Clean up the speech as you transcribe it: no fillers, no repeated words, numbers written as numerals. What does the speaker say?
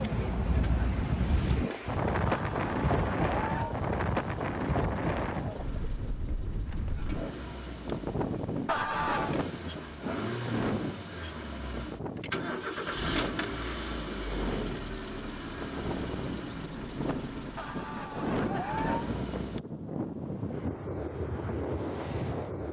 (no speech)